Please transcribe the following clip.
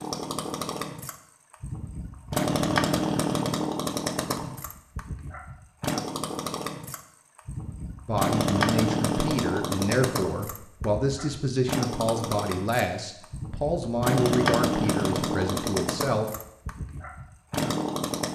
body in the nature of Peter, and therefore, while this disposition of Paul's body lasts, Paul's mind will regard Peter as present to itself